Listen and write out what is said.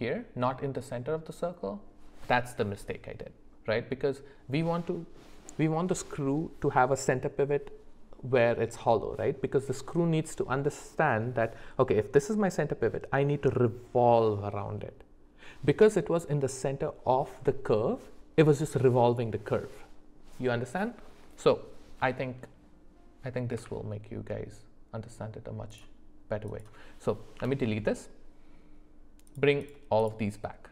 here, not in the center of the circle, that's the mistake I did, right? Because we want the screw to have a center pivot where it's hollow, right? Because the screw needs to understand that, okay, if this is my center pivot, I need to revolve around it. Because it was in the center of the curve, it was just revolving the curve. You understand? So I think this will make you guys understand it a much better way. So let me delete this, bring all of these back.